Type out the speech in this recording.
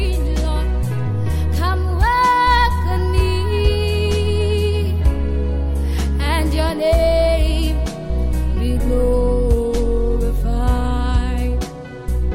(no speech)